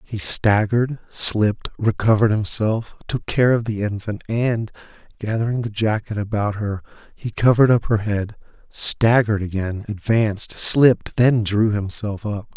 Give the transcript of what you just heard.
He staggered, slipped, recovered himself, took care of the infant, and, gathering the jacket about her, he covered up her head, staggered again, advanced, slipped, then drew himself up.